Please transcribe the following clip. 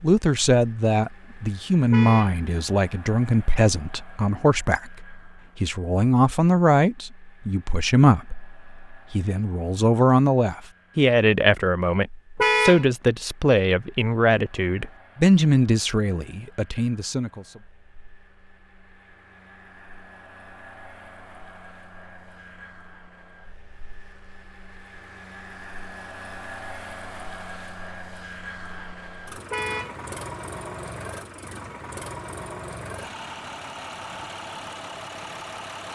Luther said that the human mind is like a drunken peasant on horseback. He's rolling off on the right, you push him up. He then rolls over on the left. He added after a moment, so does the display of ingratitude. Benjamin Disraeli attained the cynical...